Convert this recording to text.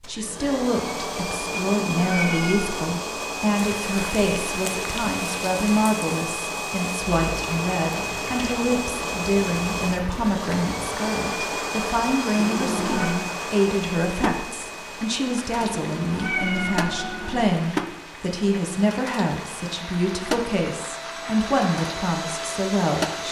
She still looked extraordinarily youthful, and her face was at times rather marvelous in its white and red, and her lips daring in their pomegranate scarlet. The fine grain of her skin aided her effects, and she was dazzlingly in the fashion, plain that he has never had such a beautiful case, and one that promised so well.